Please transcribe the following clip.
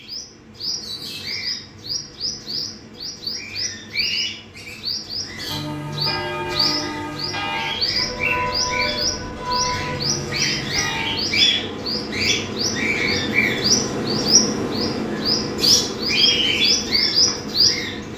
(no speech)